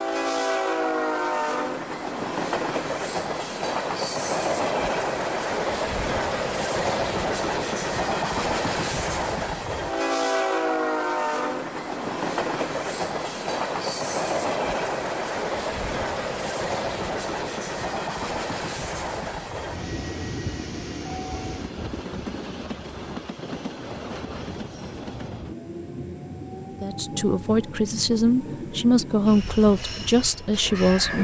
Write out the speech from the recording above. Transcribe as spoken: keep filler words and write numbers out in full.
That to avoid criticism, she must go home clothed just as she was